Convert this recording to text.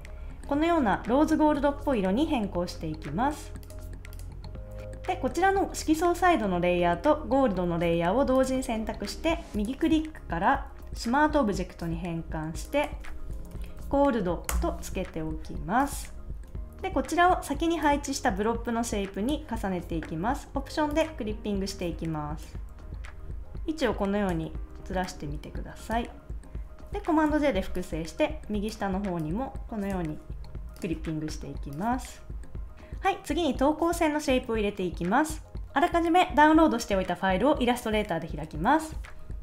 このようなローズゴールドっぽい色に変更していきます。でこちらの色相サイドのレイヤーとゴールドのレイヤーを同時に選択して右クリックからスマートオブジェクトに変換してゴールドとつけておきます。でこちらを先に配置したブロップのシェイプに重ねていきます。オプションでクリッピングしていきます。位置をこのようにずらしてみてください。でコマンド J で複製して右下の方にもこのようにクリッピングしていきます。はい、次に等高線のシェイプを入れていきます。あらかじめダウンロードしておいたファイルをイラストレーターで開きます。